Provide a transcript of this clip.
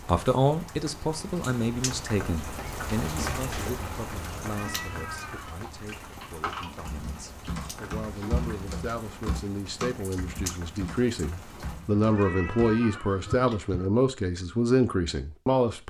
After all, it is possible I may be mistaken, and it is much over-public class perhaps if I take the full environments. While the number of establishments in these staple industries was decreasing, the number of employees per establishment in most cases was increasing. The smallest